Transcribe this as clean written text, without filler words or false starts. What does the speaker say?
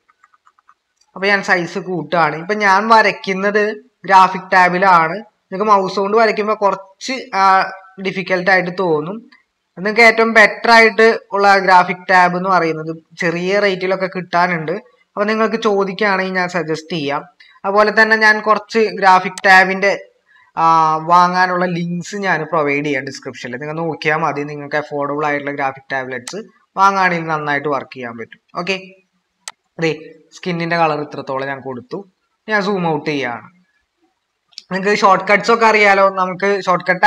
അപ്പോൾ ഞാൻ സൈസ് കൂട്ടുകയാണ്. ഇപ്പം ഞാൻ വരയ്ക്കുന്നത് ഗ്രാഫിക് ടാബിലാണ്. നിങ്ങൾക്ക് മൗസ് കൊണ്ട് വരയ്ക്കുമ്പോൾ കുറച്ച് ഡിഫിക്കൽട്ടായിട്ട് തോന്നും. നിങ്ങൾക്ക് ഏറ്റവും ബെറ്റർ ആയിട്ട് ഉള്ള ഗ്രാഫിക് ടാബ് എന്ന് പറയുന്നത് ചെറിയ റേറ്റിലൊക്കെ കിട്ടാനുണ്ട്. അപ്പോൾ നിങ്ങൾക്ക് ചോദിക്കുകയാണെങ്കിൽ ഞാൻ സജസ്റ്റ് ചെയ്യാം. അതുപോലെ തന്നെ ഞാൻ കുറച്ച് ഗ്രാഫിക് ടാബിൻ്റെ വാങ്ങാനുള്ള ലിങ്ക്സ് ഞാൻ പ്രൊവൈഡ് ചെയ്യാം ഡിസ്ക്രിപ്ഷനിൽ. നിങ്ങൾ നോക്കിയാൽ മതി. നിങ്ങൾക്ക് അഫോർഡബിൾ ആയിട്ടുള്ള ഗ്രാഫിക് ടാബ്ലറ്റ്സ് വാങ്ങുകയാണെങ്കിൽ നന്നായിട്ട് വർക്ക് ചെയ്യാൻ പറ്റും. ഓക്കെ, അതെ, സ്കിന്നിൻ്റെ കളർ ഇത്രത്തോളം ഞാൻ കൊടുത്തു. ഞാൻ സൂം ഔട്ട് ചെയ്യുകയാണ്. നിങ്ങൾക്ക് ഷോർട്ട് കട്ട്സ് ഒക്കെ അറിയാലോ. നമുക്ക് ഷോർട്ട് കട്ട്